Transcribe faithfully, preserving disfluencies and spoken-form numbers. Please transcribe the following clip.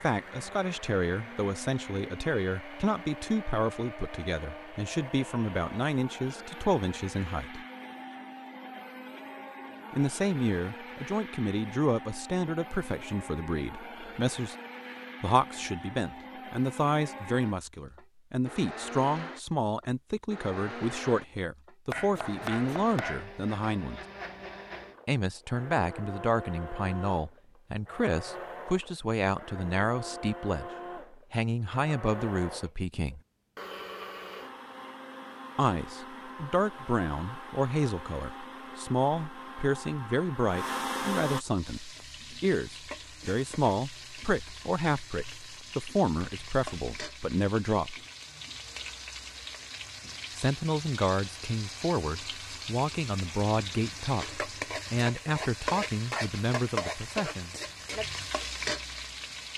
fact, a Scottish Terrier, though essentially a terrier, cannot be too powerfully put together, and should be from about nine inches to twelve inches in height. In the same year, a joint committee drew up a standard of perfection for the breed. Messrs. The hocks should be bent, and the thighs very muscular, and the feet strong, small, and thickly covered with short hair, the forefeet being larger than the hind ones. Amos turned back into the darkening pine knoll, and Chris pushed his way out to the narrow, steep ledge, hanging high above the roofs of Peking. Eyes, dark brown or hazel color, small, piercing, very bright, and rather sunken. Ears, very small, prick or half prick. The former is preferable, but never drop. Sentinels and guards came forward, walking on the broad gate top, and after talking with the members of the procession,